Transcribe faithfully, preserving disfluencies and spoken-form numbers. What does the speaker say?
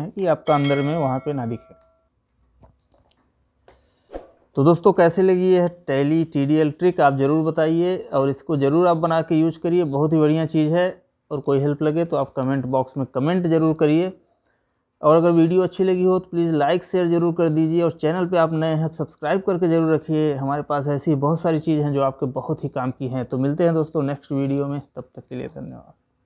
ये आपका अंदर में वहाँ पे ना दिखे। तो दोस्तों कैसे लगी है tally T D L trick आप ज़रूर बताइए और इसको ज़रूर आप बना के यूज करिए, बहुत ही बढ़िया चीज़ है। और कोई हेल्प लगे तो आप कमेंट बॉक्स में कमेंट ज़रूर करिए। और अगर वीडियो अच्छी लगी हो तो प्लीज़ लाइक शेयर ज़रूर कर दीजिए और चैनल पे आप नए हैं सब्सक्राइब करके ज़रूर रखिए। हमारे पास ऐसी बहुत सारी चीज़ हैं जो आपके बहुत ही काम की हैं। तो मिलते हैं दोस्तों नेक्स्ट वीडियो में, तब तक के लिए धन्यवाद।